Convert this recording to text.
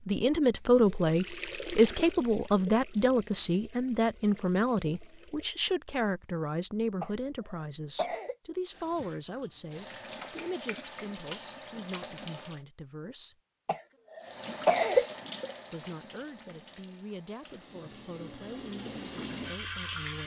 The intimate photoplay is capable of that delicacy and that informality which should characterize neighborhood enterprises. To these followers, I would say, the imagist impulse need not be confined to verse. Does not urge that it be readapted for a photoplay in San Francisco or anywhere